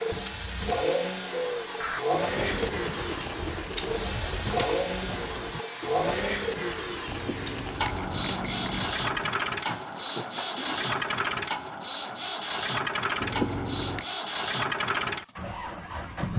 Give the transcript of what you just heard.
(no speech)